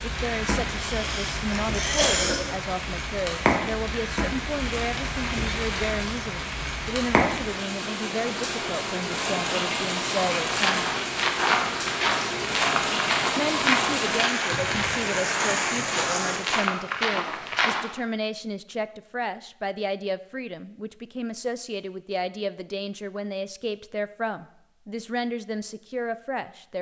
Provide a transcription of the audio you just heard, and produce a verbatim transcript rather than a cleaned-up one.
If there is such a surplus non-reported, as often occurs, there will be a certain point where everything can be heard bare and easily, but in the rest of the room it will be very difficult to understand what is being said or sung. Men can see the danger, they can see what has still future, and are determined to fear it. This determination is checked afresh by the idea of freedom, which became associated with the idea of the danger when they escaped therefrom. This renders them secure afresh, their